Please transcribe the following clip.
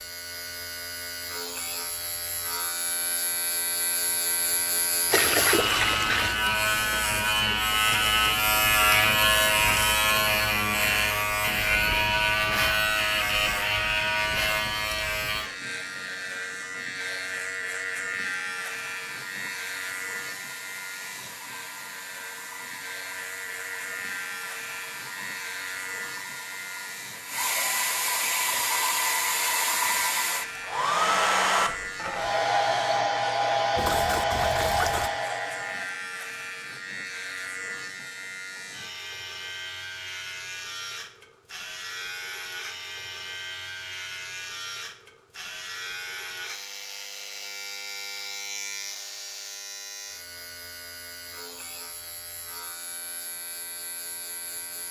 (no speech)